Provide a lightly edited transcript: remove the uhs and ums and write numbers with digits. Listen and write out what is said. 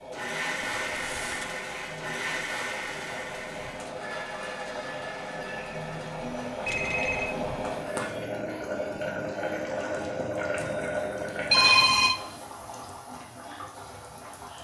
(no speech)